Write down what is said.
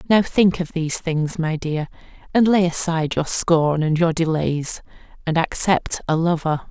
Now think of these things, my dear, and lay aside your scorn and your delays, and accept a lover.